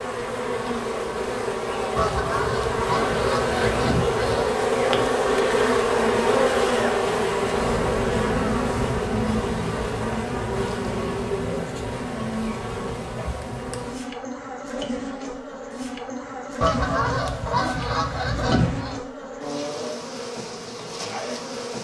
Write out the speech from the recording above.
(no speech)